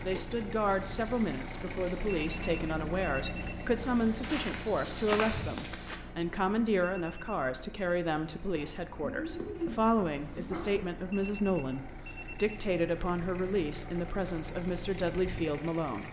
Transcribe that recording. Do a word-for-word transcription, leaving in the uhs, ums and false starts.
They stood guard several minutes before the police, taken unawares, could summon sufficient force to arrest them and commandeer enough cars to carry them to police headquarters. The following is the statement of Missus Nolan, dictated upon her release in the presence of Mister Dudley Field Malone.